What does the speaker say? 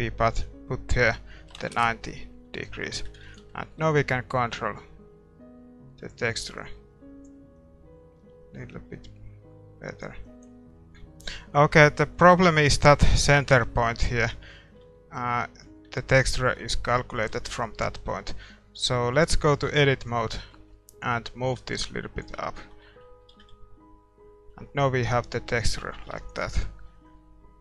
but put here the 90 degrees. And now we can control the texture a little bit better. Okay, the problem is that center point here, the texture is calculated from that point. So let's go to edit mode and move this a little bit up. And now we have the texture like that.